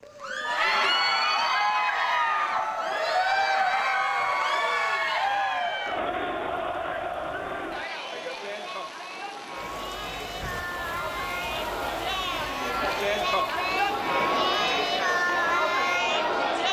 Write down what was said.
(no speech)